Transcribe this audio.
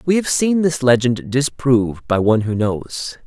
We have seen this legend disproved by one who knows.